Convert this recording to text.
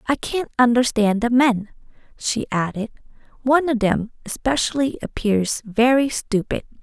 I can't understand the men," she added. "One of them especially appears very stupid."